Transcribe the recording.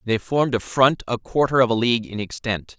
They formed a front a quarter of a league in extent.